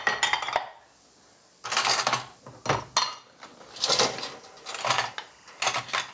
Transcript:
(no speech)